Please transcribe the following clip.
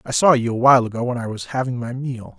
I saw you a while ago when I was having my meal.